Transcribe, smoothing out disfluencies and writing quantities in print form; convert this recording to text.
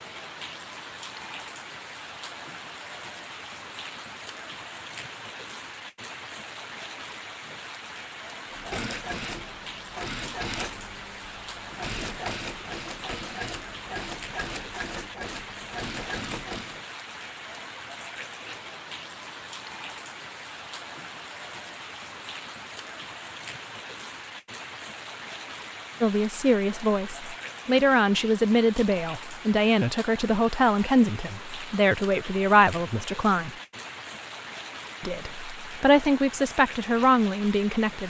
Sylvia's serious voice. Later on she was admitted to bail, and Diana took her to the hotel in Kensington, there to wait for the arrival of Mr. Clyne. But I think we've suspected her wrongly in being connected